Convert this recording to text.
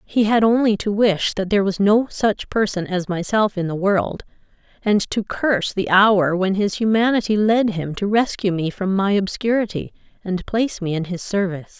He had only to wish that there was no such person as myself in the world, and to curse the hour when his humanity led him to rescue me from my obscurity and place me in his service.